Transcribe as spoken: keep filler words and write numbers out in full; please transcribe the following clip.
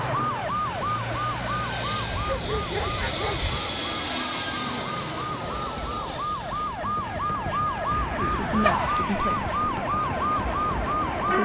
That's taking place.